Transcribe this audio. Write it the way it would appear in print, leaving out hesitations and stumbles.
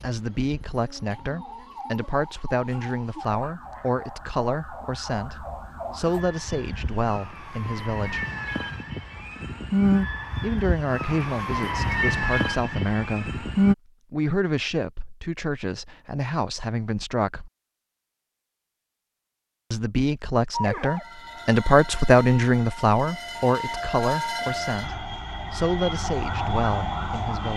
As the bee collects nectar and departs without injuring the flower, or its color or scent, so let a sage dwell in his village. Even during our occasional visits to this part of South America, we heard of a ship, 2 churches, and a house having been struck. As the bee collects nectar and departs without injuring the flower, or its color or scent, so let a sage dwell in his village.